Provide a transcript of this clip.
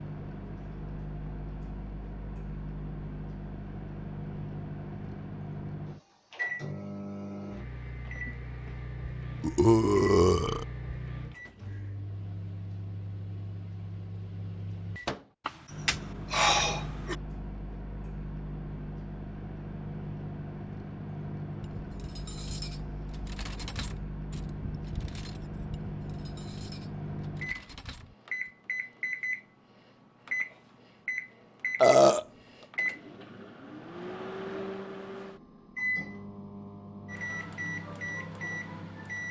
(no speech)